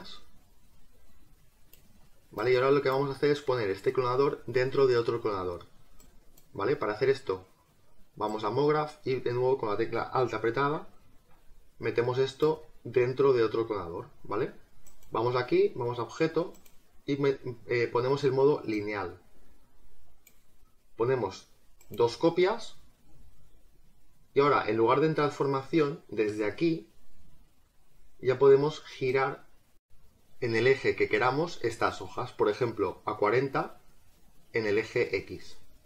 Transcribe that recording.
Vale, y ahora lo que vamos a hacer es poner este clonador dentro de otro clonador. Vale, para hacer esto vamos a MoGraph y de nuevo con la tecla Alt apretada metemos esto dentro de otro clonador. Vale, vamos aquí, vamos a objeto y ponemos el modo lineal. Ponemos 2 copias y ahora en lugar de en transformación, desde aquí ya podemos girar en el eje que queramos estas hojas, por ejemplo a 40 en el eje X.